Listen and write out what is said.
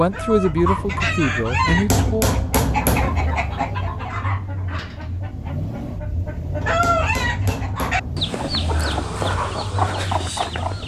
went through the beautiful cathedral and he told